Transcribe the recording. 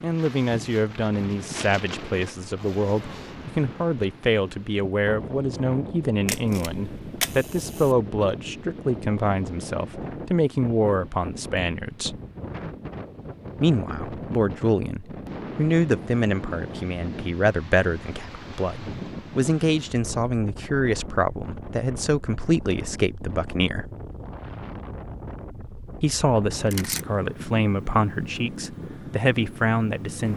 and living as you have done in these savage places of the world, you can hardly fail to be aware of what is known even in England, that this fellow Blood strictly confines himself to making war upon the Spaniards. Meanwhile, Lord Julian, who knew the feminine part of humanity rather better than Captain Blood, was engaged in solving the curious problem that had so completely escaped the buccaneer. He saw the sudden scarlet flame upon her cheeks, the heavy frown that descended